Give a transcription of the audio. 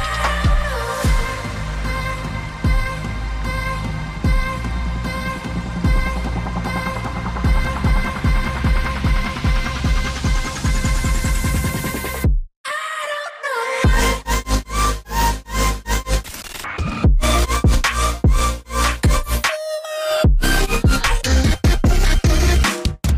(no speech)